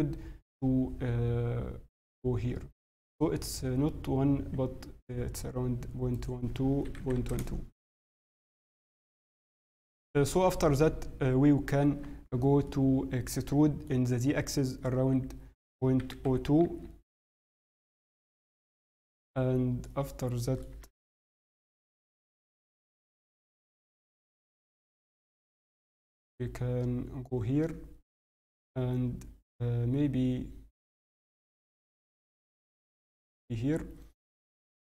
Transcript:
to go here. So it's not 1, but it's around 0.12, 0.12. So after that, we can go to extrude in the z-axis around 0.02, and after that we can go here and maybe here,